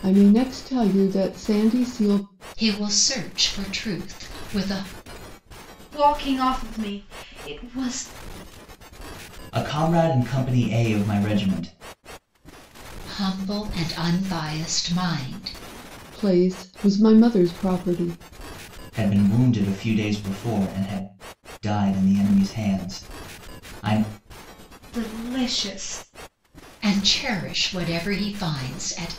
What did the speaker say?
I may next tell you that Sandy Seal... He will search for truth with a... Walking off of me. It was... A comrade in Company A of my regiment. Humble and unbiased mind. Place was my mother's property. Had been wounded a few days before and had died in the enemy's hands. I'm... Delicious. And cherish whatever he finds at